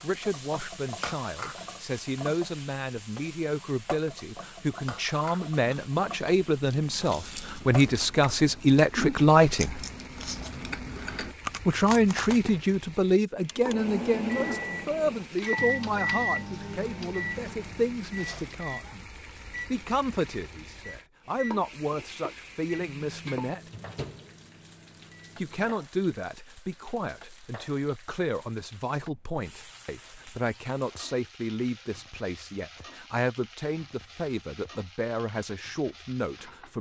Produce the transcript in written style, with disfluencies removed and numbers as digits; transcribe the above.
Richard Washburn-Child says he knows a man of mediocre ability who can charm men much abler than himself when he discusses electric lighting, which I entreated you to believe again and again most fervently with all my heart was capable of better things, Mr. Carton. Be comforted, he said. I am not worth such feeling, Miss Manette. You cannot do that. Be quiet until you are clear on this vital point. But I cannot safely leave this place yet. I have obtained the favour that the bearer has a short note from